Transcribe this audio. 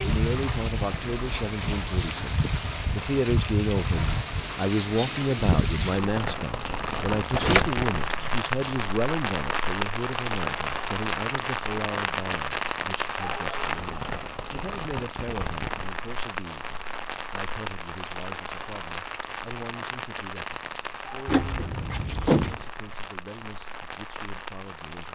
In the early part of October 1746, the theaters being opened, I was walking about with my mask on, when I perceived a woman whose head was well enveloped in the hood of her mantle getting out of the Ferrara barge which had just come in. Lieutenant Maynard Farragut, in the course of the evening, I parted with his wife as a father, had won sympathy with us, for, as we knew, in consequence of the readiness with which she had followed me into